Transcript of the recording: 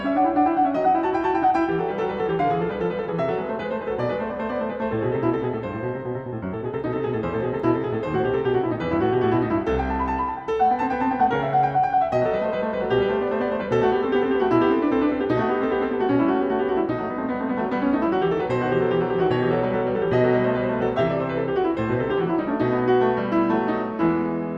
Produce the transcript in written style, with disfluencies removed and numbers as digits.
(no speech)